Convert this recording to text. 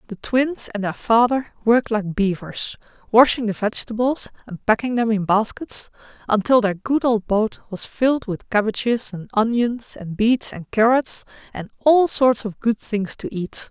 The twins and their father work like beavers, washing the vegetables and packing them in baskets until their good old boat was filled with cabbages and onions and beets and carrots and all sorts of good things to eat.